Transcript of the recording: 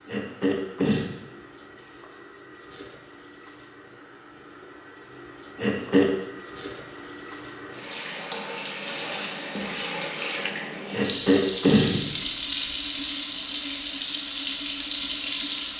(no speech)